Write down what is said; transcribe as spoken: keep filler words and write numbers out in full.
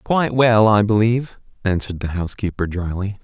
"Quite well, I believe," answered the housekeeper dryly.